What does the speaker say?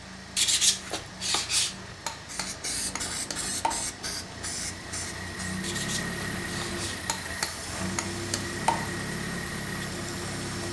(no speech)